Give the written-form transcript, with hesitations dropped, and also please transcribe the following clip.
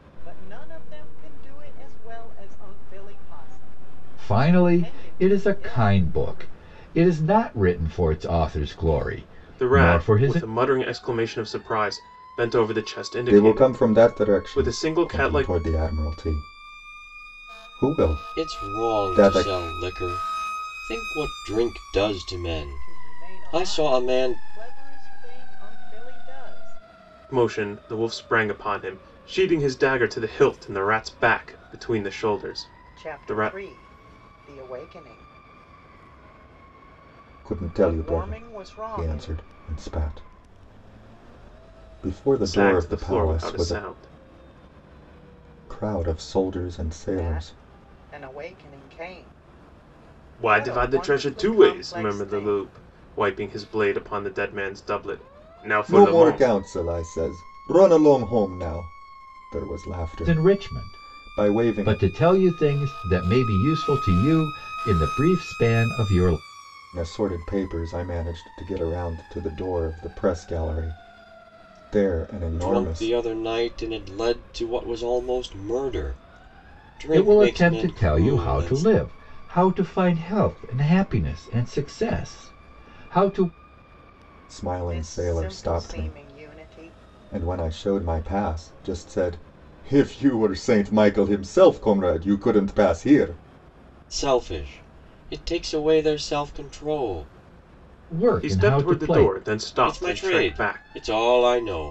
but none of them can do it as well as Unc' Billy Possum. Finally, it is a kind book. It is not written for its author's glory. The rat, with a muttering exclamation of surprise, bent over the chest indicated. They will come from that direction. With a single cat-like toward the Admiralty. Who will? It's wrong to sell liquor. Think what drink does to men. I saw a man. Motion, the wolf sprang upon him, sheathing his dagger to the hilt in the rat's back between the shoulders. Chapter 3: The Awakening. Couldn't tell you, brother, he answered and spat. Before the door of the palace was a crowd of soldiers and sailors. An awakening came. Why divide the treasure 2 ways, murmured the loop, wiping his blade upon the dead man's doublet. Now for no more counsel, I says. Run along home now. There was laughter. In Richmond. By waving. But to tell you things that may be useful to you in the brief span of your life. In assorted papers, I managed to get around to the door of the press gallery. There, an enormous... Drunk the other night, and it led to what was almost murder. It will attempt to tell you how to live, how to find health and happiness and success, how to... Smiling sailor stopped me, and when I showed my pass, just said, "If you were St. Michael himself, comrade, you couldn't pass here." Selfish. It takes away their self-control. He stepped toward the door, then stopped and shrank back. It's all I know.